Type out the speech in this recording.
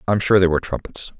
I'm sure they were trumpets.